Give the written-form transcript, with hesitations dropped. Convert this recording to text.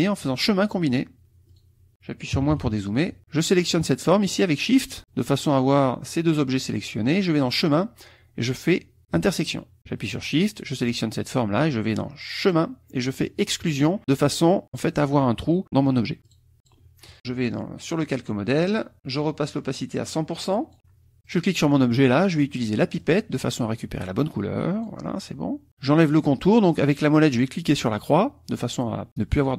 Et en faisant chemin combiné, j'appuie sur moins pour dézoomer, je sélectionne cette forme ici avec Shift, de façon à avoir ces deux objets sélectionnés, je vais dans chemin, et je fais intersection. J'appuie sur Shift, je sélectionne cette forme-là, et je vais dans chemin, et je fais exclusion, de façon, en fait, à avoir un trou dans mon objet. Je vais sur le calque modèle, je repasse l'opacité à 100%, je clique sur mon objet là, je vais utiliser la pipette de façon à récupérer la bonne couleur, voilà, c'est bon. J'enlève le contour, donc avec la molette, je vais cliquer sur la croix, de façon à ne plus avoir